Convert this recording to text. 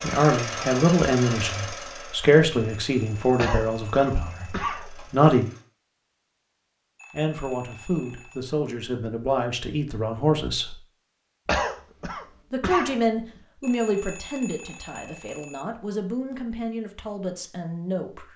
The army had little ammunition, scarcely exceeding 40 barrels of gunpowder, not even. And for want of food, the soldiers had been obliged to eat their own horses. The clergyman, who merely pretended to tie the fatal knot, was a boon companion of Talbot's and no